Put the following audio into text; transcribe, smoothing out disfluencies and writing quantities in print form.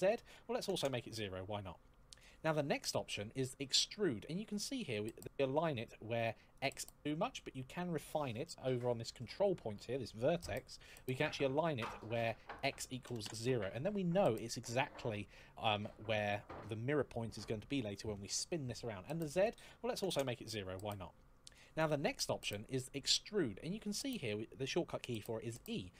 Well, let's also make it 0. Why not? Now, the next option is extrude, and you can see here we align it where X is too much, but you can refine it over on this control point here, this vertex. We can actually align it where X equals 0, and then we know it's exactly where the mirror point is going to be later when we spin this around. And the Z, well, let's also make it 0. Why not? Now, the next option is extrude, and you can see here the shortcut key for it is E.